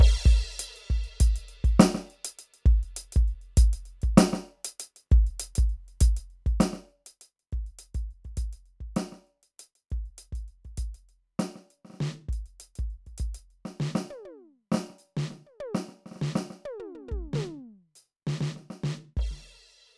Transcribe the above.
(no speech)